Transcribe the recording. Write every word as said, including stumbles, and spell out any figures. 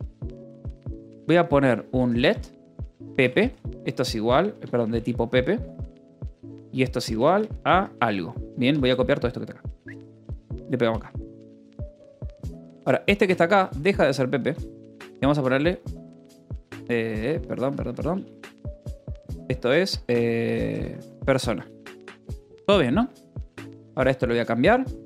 Voy a poner un L E D Pepe. Esto es igual, perdón, de tipo Pepe. Y esto es igual a algo. Bien, voy a copiar todo esto que está acá. Le pegamos acá. Ahora, este que está acá deja de ser Pepe. Y vamos a ponerle... Eh, perdón, perdón, perdón. Esto es... Eh, persona. Todo bien, ¿no? Ahora esto lo voy a cambiar.